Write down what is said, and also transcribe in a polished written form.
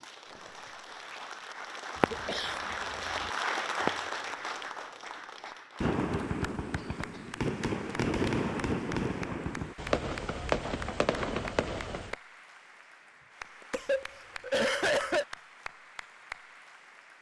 (no speech)